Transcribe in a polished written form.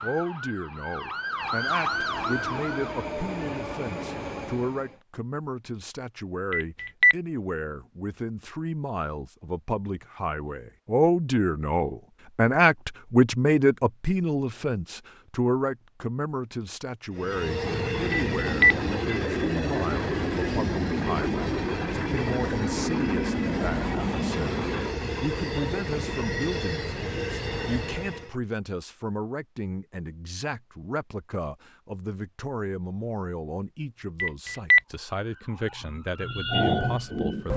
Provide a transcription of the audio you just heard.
Oh dear, no. An act which made it a penal offense to erect commemorative statuary anywhere within 3 miles of a public highway. Oh dear, no. An act which made it a penal offense to erect commemorative statuary anywhere within 3 miles of a public highway. Something more insidious than that, he said. You could prevent us from building things. You can't prevent us from erecting an exact replica of the Victoria Memorial on each of those sites. Decided conviction that it would be impossible for